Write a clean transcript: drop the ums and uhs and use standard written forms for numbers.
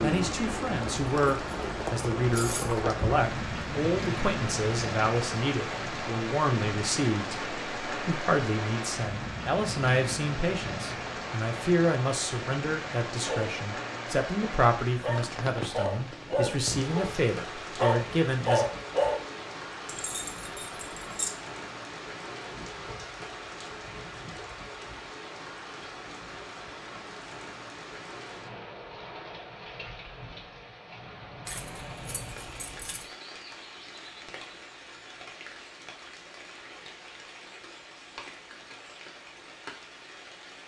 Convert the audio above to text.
and his two friends, who were, as the reader will recollect, old acquaintances of Alice and Edith, were warmly received. We hardly need say. Alice and I have seen Patience, and I fear I must surrender at discretion. Accepting the property from Mr. Heatherstone is receiving a favor they are given as